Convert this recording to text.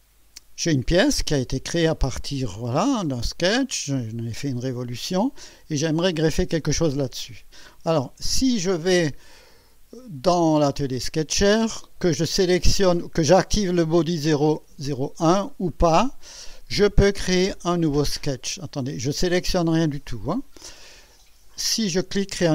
J'ai une pièce qui a été créée à partir d'un sketch, j'en ai fait une révolution, et j'aimerais greffer quelque chose là-dessus. Alors, si je vais dans l'atelier Sketcher, que je sélectionne, que j'active le body 001 ou pas, je peux créer un nouveau sketch. Attendez, je sélectionne rien du tout. Si je clique créer